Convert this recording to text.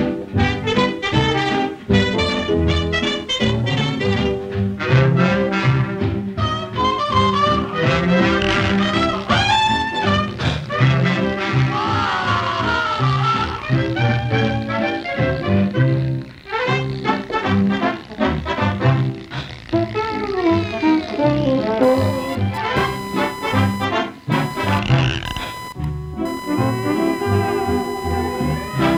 (no speech)